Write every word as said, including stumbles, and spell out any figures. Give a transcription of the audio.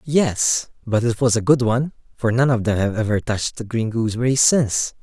Yes, but it was a good one, for none of them have ever touched the green gooseberries since.